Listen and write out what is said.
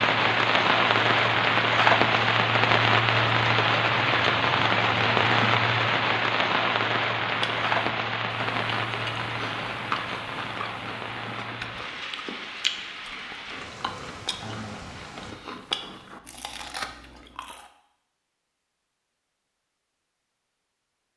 (no speech)